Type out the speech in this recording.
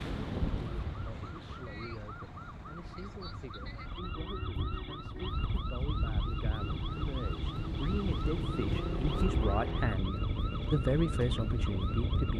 slowly open, and a single figure in white boots and speaking to gold marble garland emerged, bringing a dead fish in his right hand. The very first opportunity to be